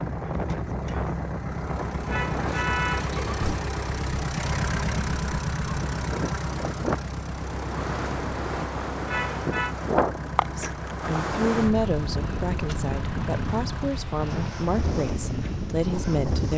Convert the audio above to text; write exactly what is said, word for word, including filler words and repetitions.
And through the meadows of brackenside that prosperous farmer, Mark Raikes, led his men to their